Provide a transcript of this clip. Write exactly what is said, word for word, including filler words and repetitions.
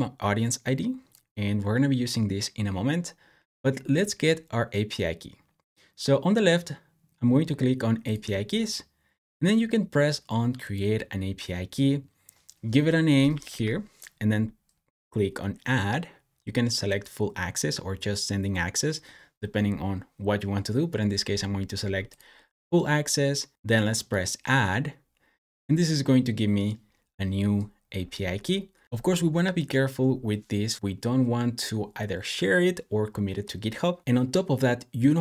audience I D, and we're going to be using this in a moment, but let's get our A P I key. So on the left, I'm going to click on A P I keys, and then you can press on create an A P I key, give it a name here, and then click on add. You can select full access or just sending access, depending on what you want to do. But in this case, I'm going to select full access. Then let's press add. And this is going to give me a new A P I key. Of course, we want to be careful with this. We don't want to either share it or commit it to GitHub. And on top of that, you don't